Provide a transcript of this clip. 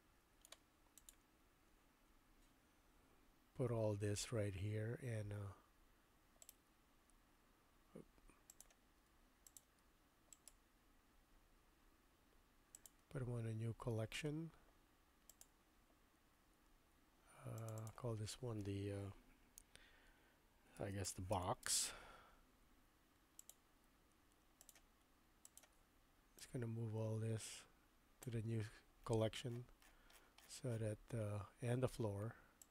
put all this right here, and put them on a new collection. Call this one the I guess the box. It's gonna move all this to the new collection so that and the floor